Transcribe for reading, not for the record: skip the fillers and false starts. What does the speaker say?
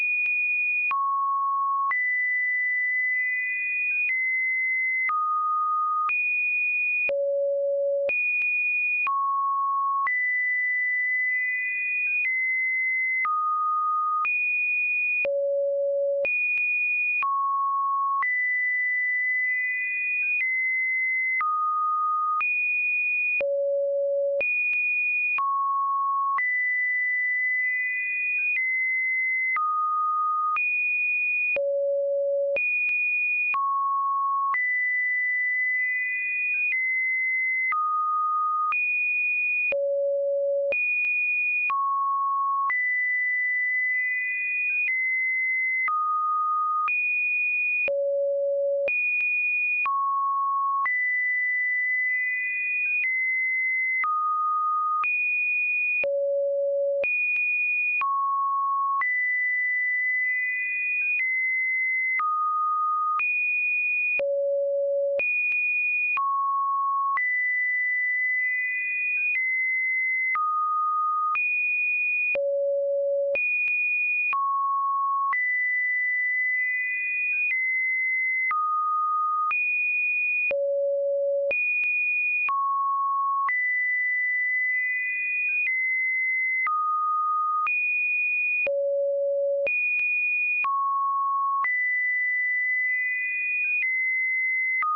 (no speech)